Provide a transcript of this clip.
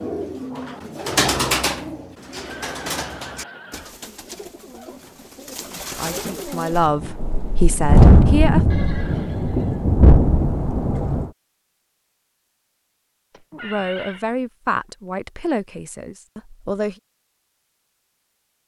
I think, my love, he said, here. Row of very fat white pillowcases, although